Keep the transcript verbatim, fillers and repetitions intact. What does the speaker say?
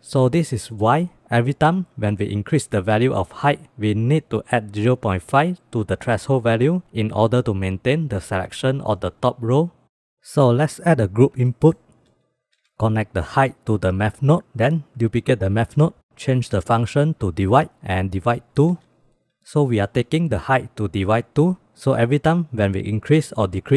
So this is why every time when we increase the value of height, we need to add zero point five to the threshold value in order to maintain the selection on the top row. So let's add a group input. Connect the height to the math node, then duplicate the math node, change the function to divide and divide two. So we are taking the height to divide two, so every time when we increase or decrease